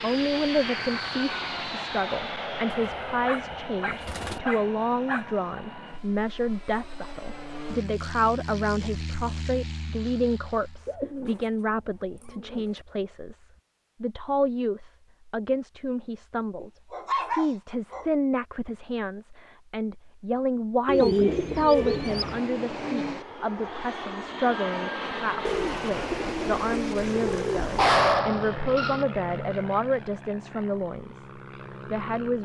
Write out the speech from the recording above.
Only when the victim ceased to struggle and his cries changed to a long-drawn, measured death rattle did the crowd around his prostrate, bleeding corpse begin rapidly to change places. The tall youth, against whom he stumbled, seized his thin neck with his hands and, yelling wildly, fell with him under the feet of the pressing, struggling calf. The arms were nearly severed, and reposed on the bed at a moderate distance from the loins. The head was